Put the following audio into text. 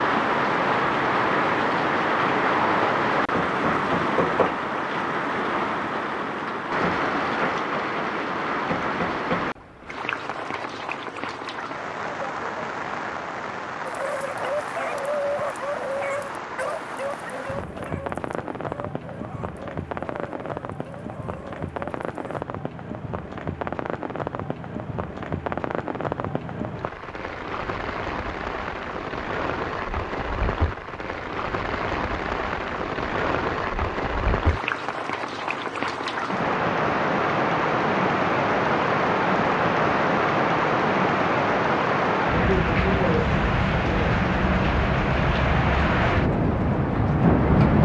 (no speech)